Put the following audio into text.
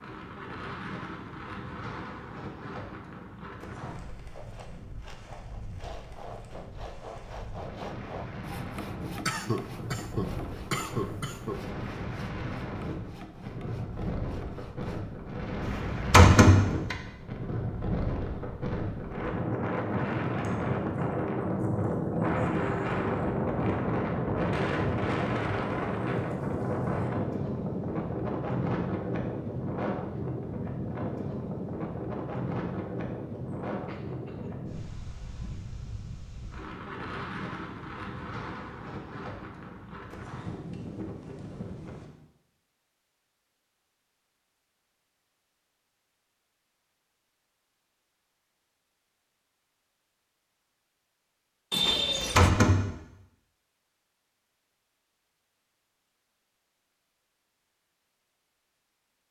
(no speech)